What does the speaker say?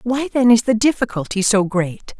Why then is the difficulty so great?